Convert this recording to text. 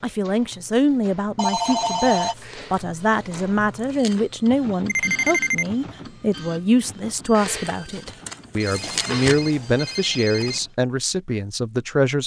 I feel anxious only about my future birth, but as that is a matter in which no one can help me, it were useless to ask about it. We are merely beneficiaries and recipients of the treasures